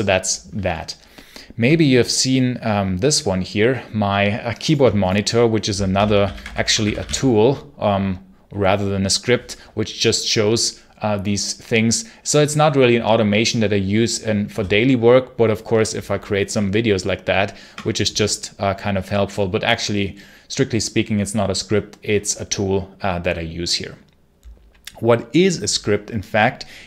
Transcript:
So that's that. Maybe you've seen this one here, my keyboard monitor, which is actually a tool rather than a script, which just shows these things. So it's not really an automation that I use for daily work, but of course, if I create some videos like that, which is just kind of helpful, but actually, strictly speaking, it's not a script, it's a tool that I use here. What is a script, in fact,